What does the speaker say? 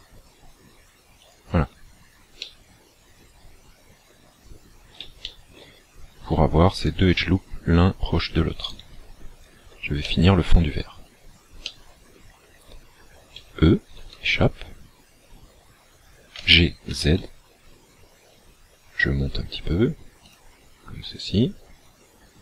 Voilà. Pour avoir ces deux edge loops l'un proche de l'autre. Je vais finir le fond du verre. E, échappe. G, Z. Je monte un petit peu, comme ceci.